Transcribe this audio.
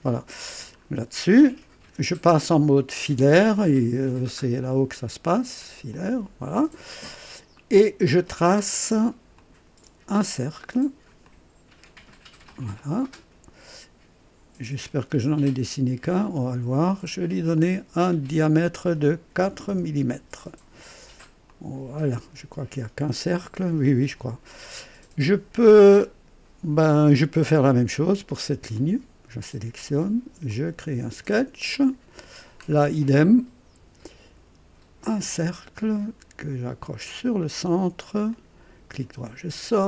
Voilà. Là-dessus, je passe en mode filaire, et c'est là-haut que ça se passe, filaire, voilà. Et je trace un cercle. Voilà. J'espère que je n'en ai dessiné qu'un, on va le voir. Je vais lui donner un diamètre de 4 mm. Voilà, je crois qu'il n'y a qu'un cercle, oui, je crois. Je peux faire la même chose pour cette ligne. Je sélectionne, je crée un sketch. Là, idem. Un cercle que j'accroche sur le centre. Clic droit, je sors.